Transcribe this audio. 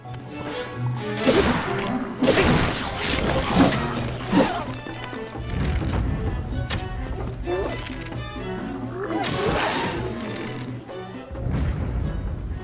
(no speech)